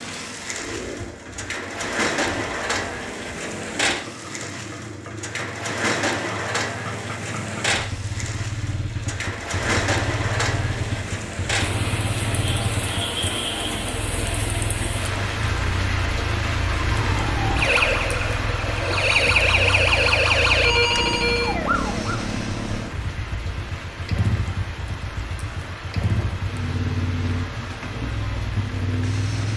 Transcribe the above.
(no speech)